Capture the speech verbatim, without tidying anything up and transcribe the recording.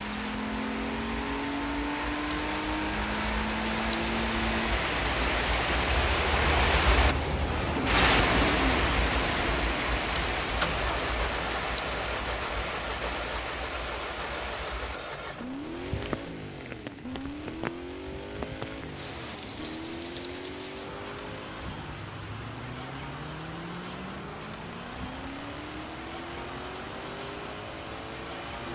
(no speech)